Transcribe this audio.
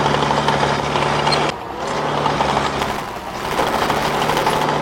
(no speech)